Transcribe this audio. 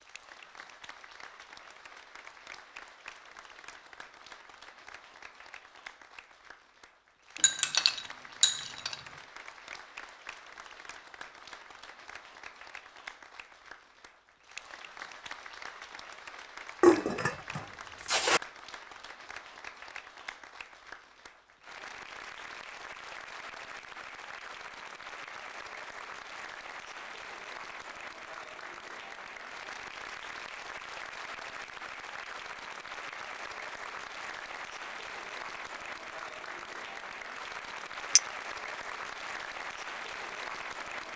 (no speech)